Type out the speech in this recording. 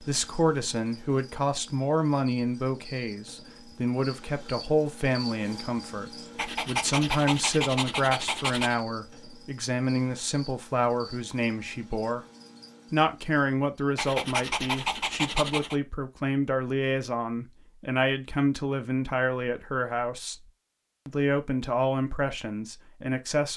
This courtesan, who had cost more money in bouquets than would have kept a whole family in comfort, would sometimes sit on the grass for an hour, examining the simple flower whose name she bore. Not caring what the result might be, she publicly proclaimed our liaison, and I had come to live entirely at her house. Open to all impressions, and accessible